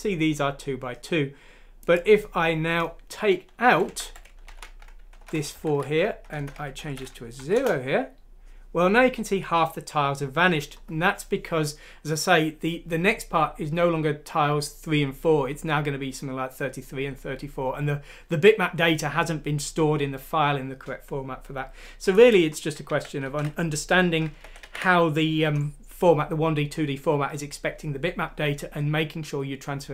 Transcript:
See, these are 2 by 2. But if I now take out this 4 here and I change this to a 0 here, well, now you can see half the tiles have vanished, and that's because, as I say, the next part is no longer tiles 3 and 4. It's now going to be something like 33 and 34, and the bitmap data hasn't been stored in the file in the correct format for that. So really, it's just a question of understanding how the format, the 1D, 2D format, is expecting the bitmap data and making sure you transfer